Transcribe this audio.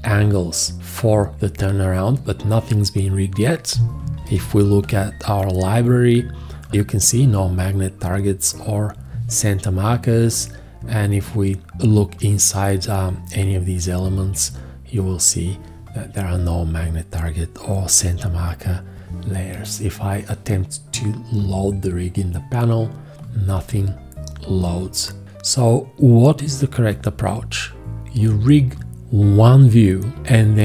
angles for the turnaround, but nothing's been rigged yet. If we look at our library, you can see no magnet targets or Santa Marcas, and if we look inside any of these elements, you will see that there are no magnet target or Santa Marca layers. If I attempt to load the rig in the panel, nothing loads. So what is the correct approach? You rig one view and then